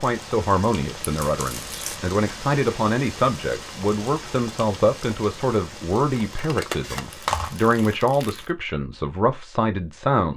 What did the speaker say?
quite so harmonious in their utterance, and when excited upon any subject, would work themselves up into a sort of wordy paroxysm, during which all descriptions of rough-sided sounds